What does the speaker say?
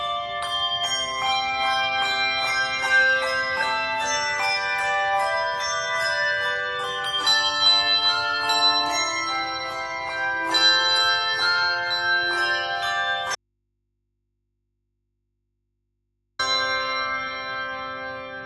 (no speech)